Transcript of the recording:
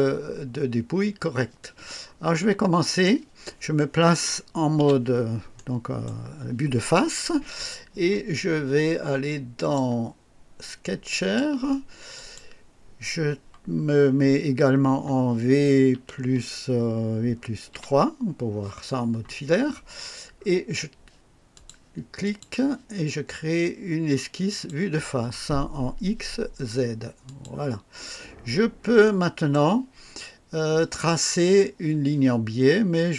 de dépouille correcte. Alors je vais commencer, je me place en mode but de face et je vais aller dans Sketcher. Je me mets également en V plus 3 pour voir ça en mode filaire et je clique et je crée une esquisse vue de face en XZ. Voilà. Je peux maintenant tracer une ligne en biais, mais